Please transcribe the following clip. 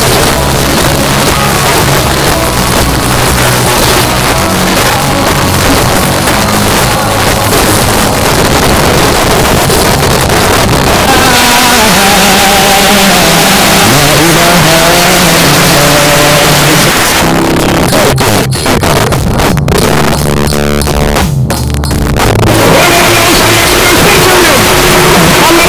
(no speech)